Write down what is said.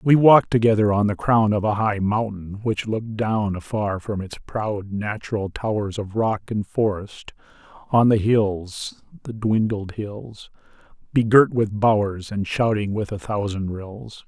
We walked together on the crown of a high mountain, which looked down afar from its proud natural towers of rock and forest, on the hills, the dwindled hills, begirt with bowers and shouting with 1,000 rills.